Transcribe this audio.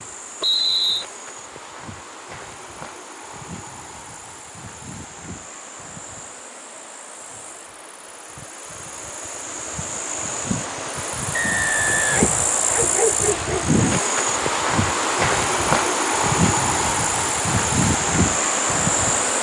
(no speech)